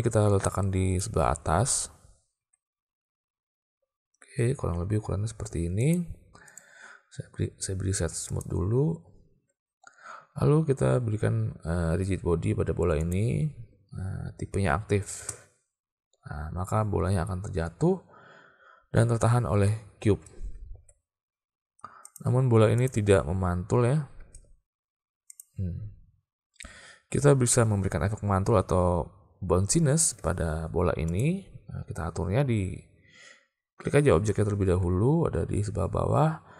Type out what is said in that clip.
kita letakkan di sebelah atas. Oke, kurang lebih ukurannya seperti ini. Saya beri set smooth dulu. Lalu kita berikan rigid body pada bola ini. Tipenya aktif. Maka bolanya akan terjatuh dan tertahan oleh cube. Namun bola ini tidak memantul ya. Kita bisa memberikan efek memantul atau bounciness pada bola ini. Kita aturnya klik aja objeknya terlebih dahulu, ada di sebelah bawah.